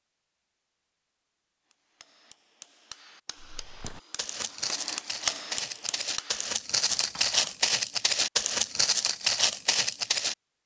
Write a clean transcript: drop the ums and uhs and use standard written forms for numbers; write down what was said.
(no speech)